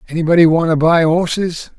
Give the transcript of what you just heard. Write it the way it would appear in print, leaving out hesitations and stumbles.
Anybody want to buy horses?